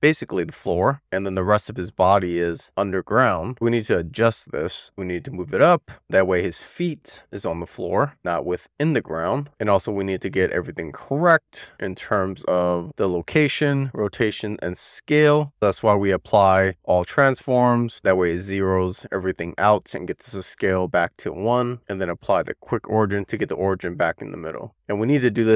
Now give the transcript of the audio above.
basically the floor, and then the rest of his body is underground. We need to adjust this. We need to move it up. That way his feet is on the floor, not within the ground. And also we need to get everything correct in terms of the location, rotation, and scale. That's why we apply all transforms. That way it zeroes everything out and gets the scale back to 1, and then apply the quick origin to get the origin back in the middle. And we need to do this